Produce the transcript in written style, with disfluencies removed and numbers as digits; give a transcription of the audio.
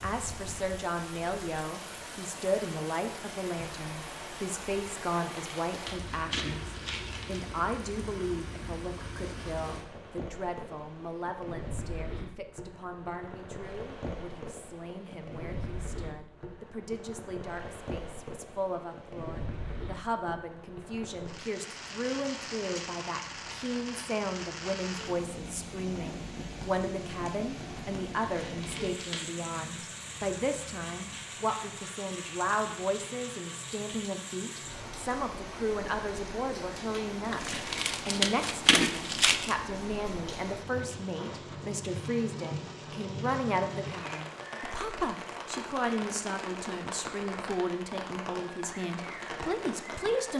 As for Sir John Malyoe, he stood in the light of the lantern, his face gone as white as ashes. And I do believe if a look could kill, the dreadful, malevolent stare he fixed upon Barnaby True would have slain him where he stood. The prodigiously dark space was full of uproar. The hubbub and confusion pierced through and through by that keen sound of women's voices screaming, one in the cabin and the other in the stateroom beyond. By this time, what with the sound of loud voices and stamping of feet, some of the crew and others aboard were hurrying up. And the next moment, Captain Manley and the first mate, Mr. Freesden, came running out of the cabin. "Papa!" she cried in a startled tone, springing forward and taking hold of his hand. "Please, please don't